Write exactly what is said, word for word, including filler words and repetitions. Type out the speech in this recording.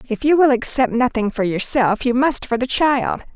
If you will accept nothing for yourself, you must for the child.